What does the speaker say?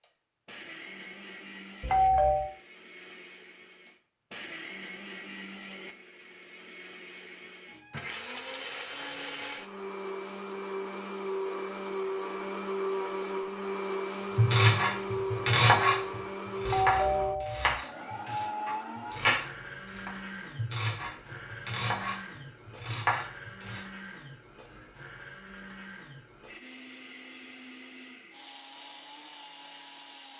(no speech)